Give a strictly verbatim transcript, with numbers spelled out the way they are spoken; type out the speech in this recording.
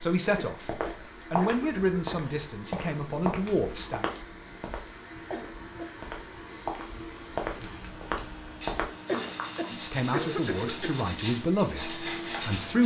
So he set off, and when he had ridden some distance he came upon a dwarf stag. He came out of the wood to ride to his beloved, and through